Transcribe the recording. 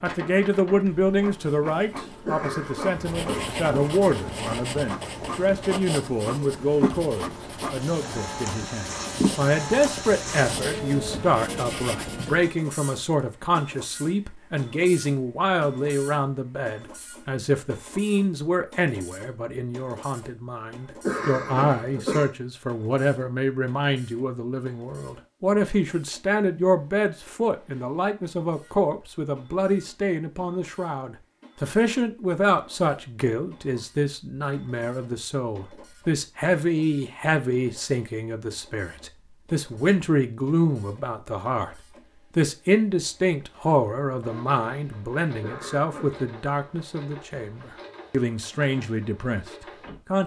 At the gate of the wooden buildings to the right, opposite the sentinel, sat a warder on a bench, dressed in uniform with gold cords, a notebook in his hand. By a desperate effort, you start upright, breaking from a sort of conscious sleep and gazing wildly around the bed, as if the fiends were anywhere but in your haunted mind. Your eye searches for whatever may remind you of the living world. What if he should stand at your bed's foot in the likeness of a corpse with a bloody stain upon the shroud? Sufficient without such guilt is this nightmare of the soul, this heavy, heavy sinking of the spirit, this wintry gloom about the heart, this indistinct horror of the mind blending itself with the darkness of the chamber. Feeling strangely depressed,